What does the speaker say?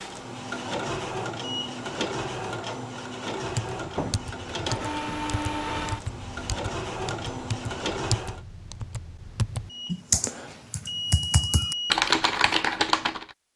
(no speech)